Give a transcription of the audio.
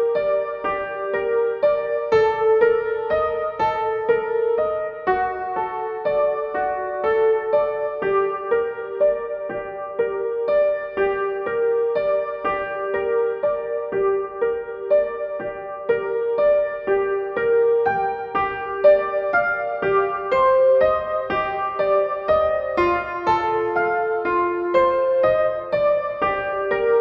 (no speech)